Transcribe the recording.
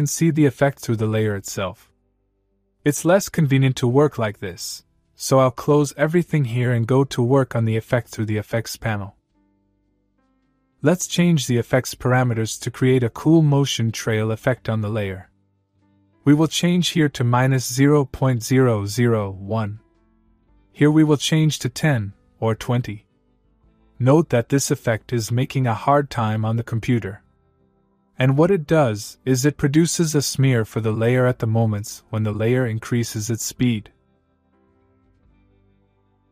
can see the effect through the layer itself. It's less convenient to work like this, so I'll close everything here and go to work on the effect through the effects panel. Let's change the effects parameters to create a cool motion trail effect on the layer. We will change here to -0.001. Here we will change to 10 or 20. Note that this effect is making a hard time on the computer. And what it does is it produces a smear for the layer at the moments when the layer increases its speed.